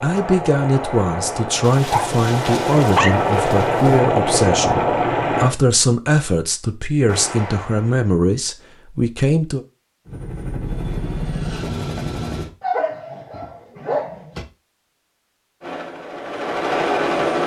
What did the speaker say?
I began at once to try to find the origin of her queer obsession. After some efforts to pierce into her memories, we came to